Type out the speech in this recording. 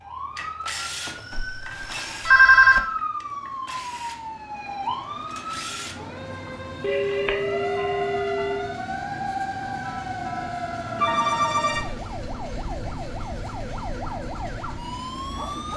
(no speech)